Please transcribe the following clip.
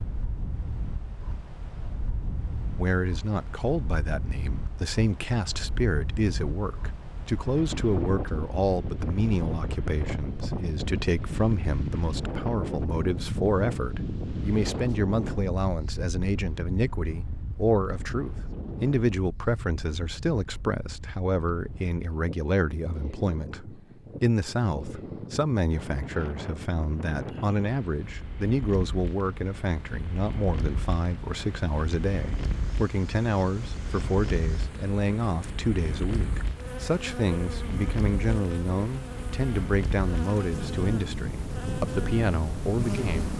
Where it is not called by that name, the same caste spirit is at work. To close to a worker all but the menial occupations is to take from him the most powerful motives for effort. You may spend your monthly allowance as an agent of iniquity or of truth. Individual preferences are still expressed, however, in irregularity of employment. In the South, some manufacturers have found that, on an average, the Negroes will work in a factory not more than 5 or 6 hours a day, working 10 hours for 4 days and laying off 2 days a week. Such things, becoming generally known, tend to break down the motives to industry. Up the piano or the game